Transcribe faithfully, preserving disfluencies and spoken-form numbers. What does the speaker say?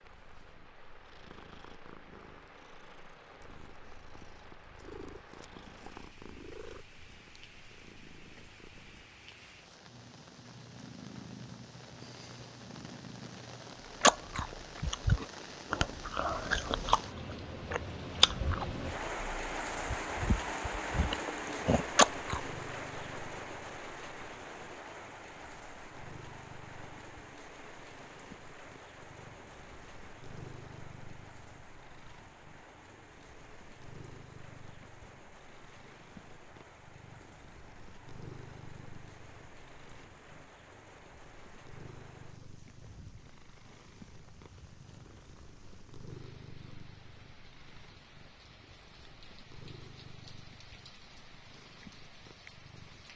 (no speech)